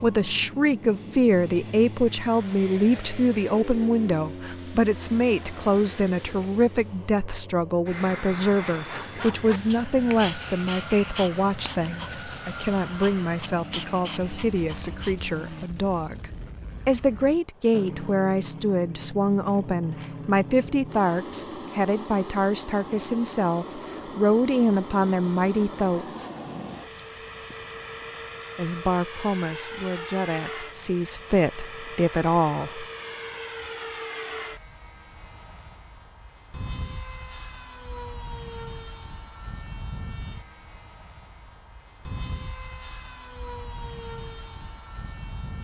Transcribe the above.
With a shriek of fear, the ape which held me leaped through the open window, but its mate closed in a terrific death struggle with my preserver, which was nothing less than my faithful watch-thing. I cannot bring myself to call so hideous a creature a dog. As the great gate where I stood swung open, my 50 Tharks, headed by Tars Tarkas himself, rode in upon their mighty thoats. As Bar Pomus Lord Jeddak sees fit, if at all.